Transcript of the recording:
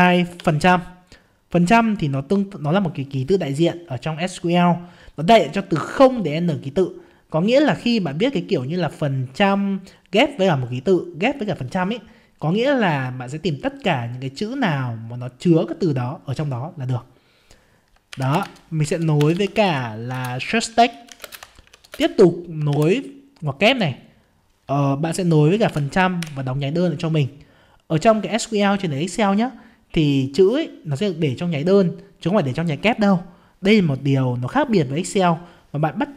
2%. Phần trăm thì nó là một cái ký tự đại diện ở trong SQL. Nó đại diện cho từ 0 đến n ký tự. Có nghĩa là khi bạn viết cái kiểu như là phần trăm ghép với cả một ký tự, ghép với cả phần trăm ấy, có nghĩa là bạn sẽ tìm tất cả những cái chữ nào mà nó chứa cái từ đó ở trong đó là được. Đó, mình sẽ nối với cả là search text. Tiếp tục nối ngoặc kép này. Bạn sẽ nối với cả phần trăm và đóng nháy đơn cho mình. Ở trong cái SQL trên Excel nhé, thì chữ ấy, nó sẽ được để trong nháy đơn chứ không phải để trong nháy kép đâu. Đây là một điều nó khác biệt với Excel mà bạn bắt